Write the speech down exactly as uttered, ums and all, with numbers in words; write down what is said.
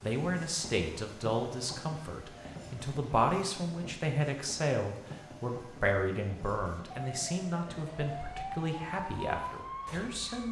They were in a state of dull discomfort until the bodies from which they had exhaled were buried and burned, and they seemed not to have been particularly happy after. Harrison